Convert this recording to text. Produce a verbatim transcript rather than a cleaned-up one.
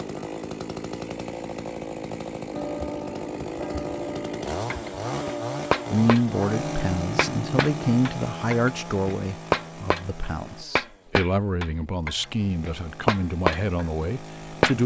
Green-boarded paths until they came to the high-arched doorway of the palace. Elaborating upon the scheme that had come into my head on the way, to do